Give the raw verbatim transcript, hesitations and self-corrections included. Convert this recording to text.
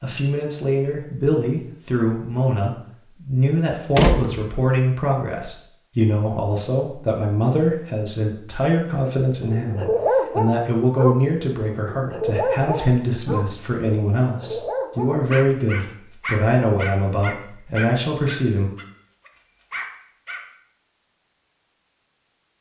A few minutes later Billy, through Mona, knew that Ford was reporting progress. "You know, also, that my mother has entire confidence in him, and that it will go near to break her heart to have him dismissed for anyone else. You are very good, but I know what I'm about, and I shall persuade him."